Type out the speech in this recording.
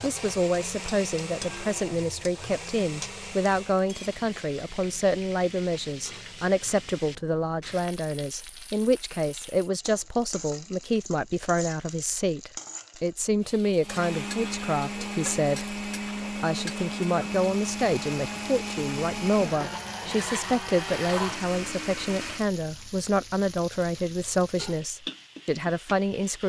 This was always supposing that the present ministry kept in, without going to the country, upon certain labour measures, unacceptable to the large landowners, in which case it was just possible McKeith might be thrown out of his seat. "It seemed to me a kind of witchcraft," he said. "I should think you might go on the stage and make a fortune like Melba." She suspected that Lady Tallant's affectionate candour was not unadulterated with selfishness. It had a funny inscrutable